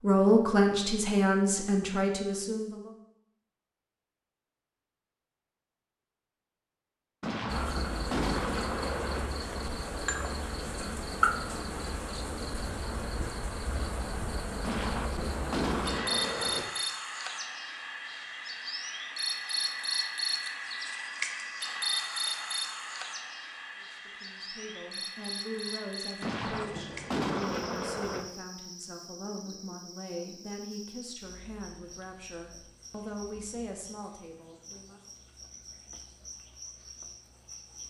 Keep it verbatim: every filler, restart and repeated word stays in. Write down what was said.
Raoul clenched his hands and tried to assume the look. And Louis rose as he approached. When Seward found himself alone with Montalais, then he kissed her hand with rapture. Although we say a small table, we must...